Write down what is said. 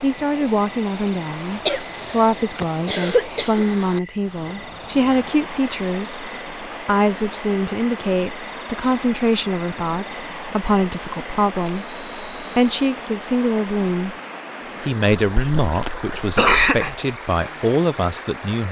He started walking up and down, tore off his gloves and flung them on the table. She had acute features, eyes which seemed to indicate the concentration of her thoughts upon a difficult problem, and cheeks of singular bloom. He made a remark which was expected by all of us that knew